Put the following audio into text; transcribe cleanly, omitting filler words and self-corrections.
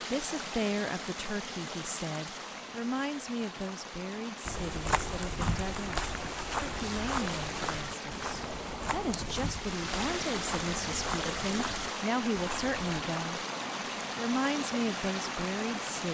"This affair of the turkey," he said, "reminds me of those buried cities that have been dug up. Herculaneum, for instance." "That is just what he wanted," said Mrs. Peterkin. "Now he will certainly go." "Reminds me of those buried cities.